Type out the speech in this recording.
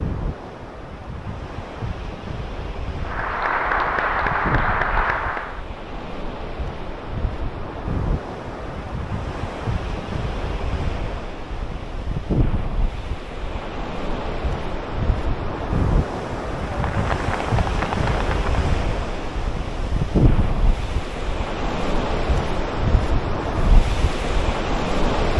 (no speech)